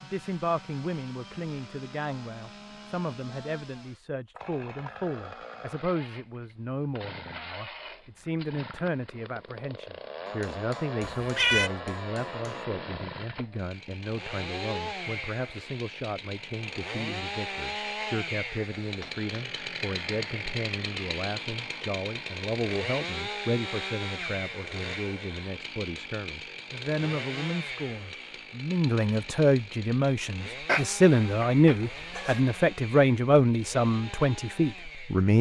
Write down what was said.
Disembarking women were clinging to the gangway. Some of them had evidently surged forward and fallen. I suppose it was no more than an hour. It seemed an eternity of apprehension. There is nothing they so much dread as being left on foot with an empty gun and no time to load, when perhaps a single shot might change defeat into victory, sure captivity into freedom, or a dead companion into a laughing, jolly, and lovable helpmate, ready for setting a trap or to engage in the next bloody skirmish. The venom of a woman's scorn. Mingling of turgid emotions. The cylinder, I knew, had an effective range of only some 20 feet.